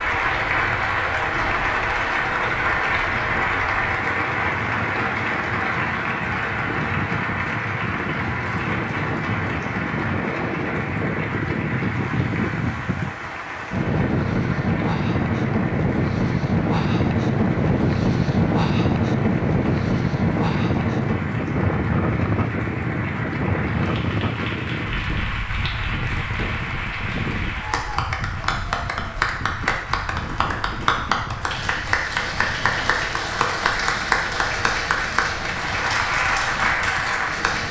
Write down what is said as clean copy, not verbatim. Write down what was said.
(no speech)